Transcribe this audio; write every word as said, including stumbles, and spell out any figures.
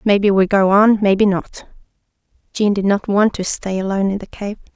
Maybe we go on, maybe not. Jean did not want to stay alone in the cave.